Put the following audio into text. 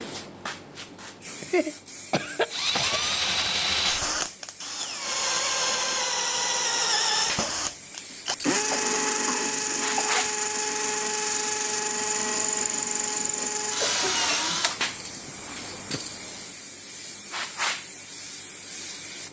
(no speech)